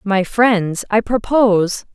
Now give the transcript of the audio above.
My friends, I propose.